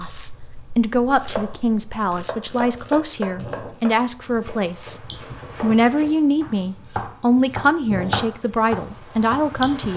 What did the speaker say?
and go up to the king's palace, which lies close here, and ask for a place. Whenever you need me, only come here and shake the bridle, and I'll come to you."